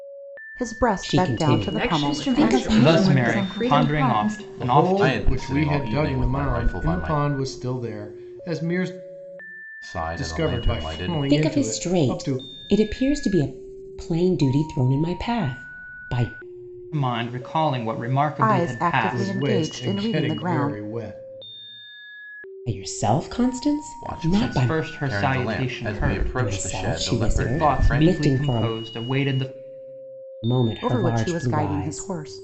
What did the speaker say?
His breast bent down to the pommel. Thus Mary, pondering oft, and oft, which we had dug in the mound in the pond was still there, as Mears discovered by falling into it. Think of his straight. It appears to be a plain duty thrown in my path. By mind recalling what remarkably had passed. Eyes actively engaged in reading the ground. By yourself, Constance? Not by first her salutation heard. Myself, she was there, thoughts meekly composed, awaited the moment her large blue eyes